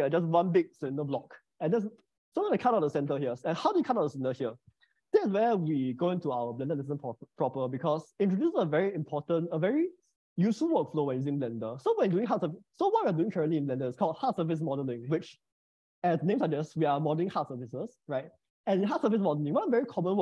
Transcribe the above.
just one big cylinder block. And then, so I cut out the center here. And how do you cut out the center here? That's where we go into our Blender lesson proper, because introduce a very important, a very useful workflow when using Blender. So when doing what we're doing currently in Blender is called hard surface modeling, which, as the name suggests, we are modeling hard surfaces, right? And in hard surface modeling, one very common